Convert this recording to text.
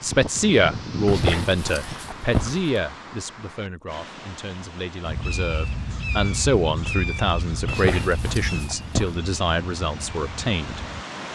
Spezia, roared the inventor. Petzia, the phonograph, in tones of ladylike reserve, and so on through the thousands of graded repetitions till the desired results were obtained.